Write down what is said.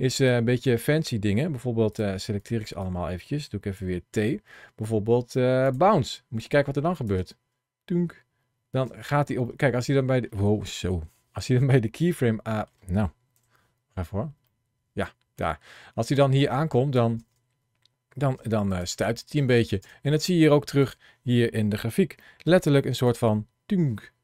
is een beetje fancy dingen. Bijvoorbeeld selecteer ik ze allemaal eventjes. Doe ik even weer T. Bijvoorbeeld bounce. Moet je kijken wat er dan gebeurt. Toenk. Dan gaat hij op... Kijk, als hij dan bij de... Wow, zo. Als hij dan bij de keyframe... nou. Even hoor. Ja, daar. Als hij dan hier aankomt, dan stuit hij een beetje. En dat zie je hier ook terug hier in de grafiek. Letterlijk een soort van... Toenk.